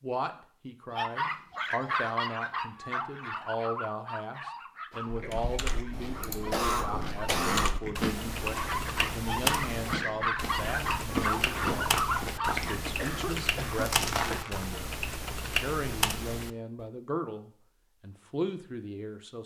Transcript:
"What," he cried, "art thou not contented with all thou hast, and with all that we do for the Lord thou hast been forbidden?" When the young man saw that the bat and the stood speechless and breathless with wonder, carrying the young man by the girdle, and flew through the air so